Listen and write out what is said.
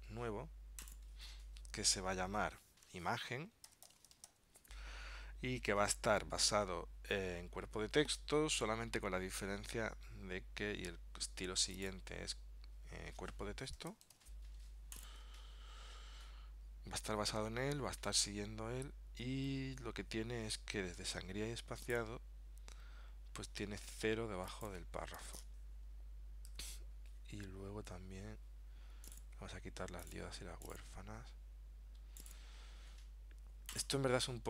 nuevo que se va a llamar imagen y que va a estar basado en cuerpo de texto, solamente con la diferencia de que y el estilo siguiente es cuerpo de texto. Va a estar basado en él, va a estar siguiendo él, y lo que tiene es que desde sangría y espaciado pues tiene 0 debajo del párrafo. Y luego también vamos a quitar las liadas y las huérfanas. Esto en verdad es un poco